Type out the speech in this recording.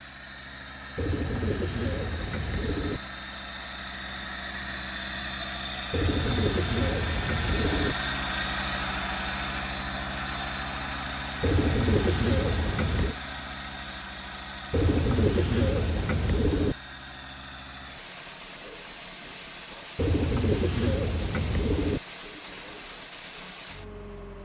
(no speech)